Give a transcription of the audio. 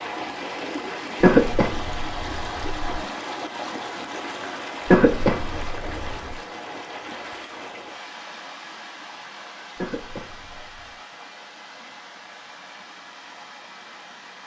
(no speech)